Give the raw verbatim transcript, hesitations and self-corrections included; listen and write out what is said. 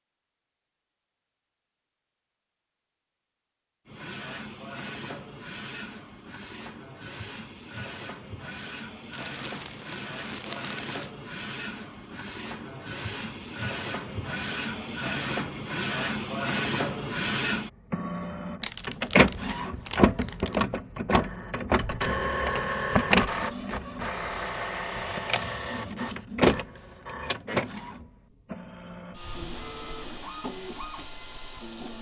(no speech)